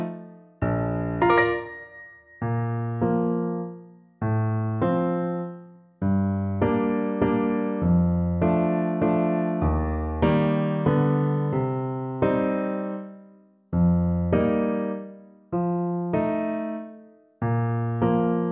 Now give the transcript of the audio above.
(no speech)